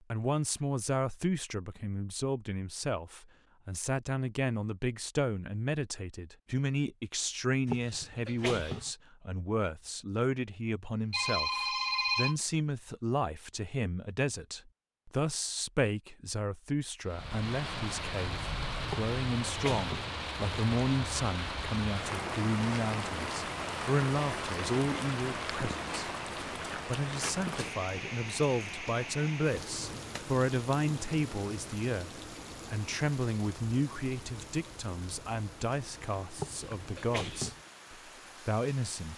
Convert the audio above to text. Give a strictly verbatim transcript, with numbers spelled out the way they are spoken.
And once more Zarathustra became absorbed in himself and sat down again on the big stone and meditated. Too many extraneous heavy words and worths loaded he upon himself. Then seemeth life to him a desert. Thus spake Zarathustra, and left his cave, glowing and strong, like the morning sun coming out of gloomy mountains, wherein laughter is all evil present. But it is sanctified and absolved by its own bliss, for a divine table is the earth, and trembling with new creative dictums and dice casts of the gods. Thou innocent,